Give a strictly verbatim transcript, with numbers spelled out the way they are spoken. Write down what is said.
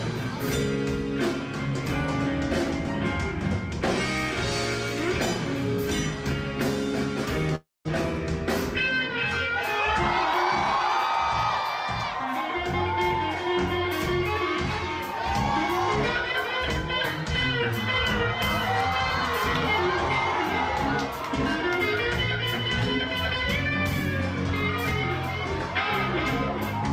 (no speech)